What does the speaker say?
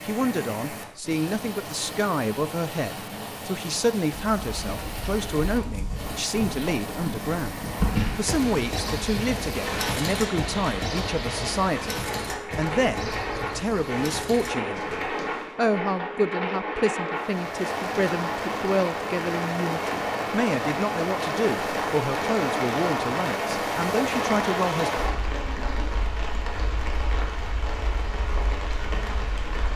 She wandered on, seeing nothing but the sky above her head, till she suddenly found herself close to an opening which seemed to lead underground. For some weeks the two lived together and never grew tired of each other's society, and then a terrible misfortune happened. Oh, how good and how pleasant a thing it is for brethren to dwell together in unity. Maya did not know what to do, for her clothes were worn to rags, and though she tried to roll her